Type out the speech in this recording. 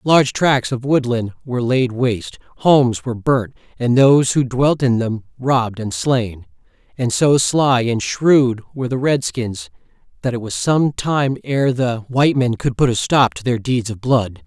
Large tracts of woodland were laid waste, homes were burnt, and those who dwelt in them robbed and slain. And so sly and shrewd were the redskins that it was some time ere the white men could put a stop to their deeds of blood.